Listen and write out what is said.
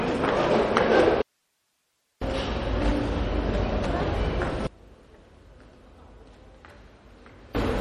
(no speech)